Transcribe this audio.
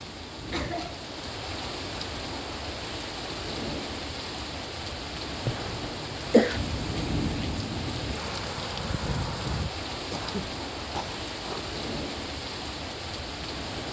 (no speech)